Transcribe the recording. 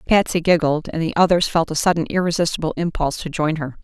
Patsy giggled, and the others felt a sudden irresistible impulse to join her.